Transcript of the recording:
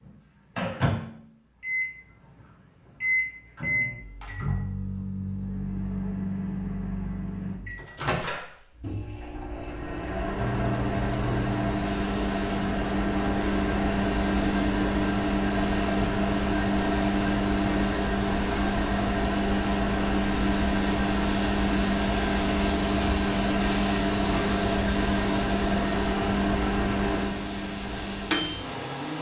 (no speech)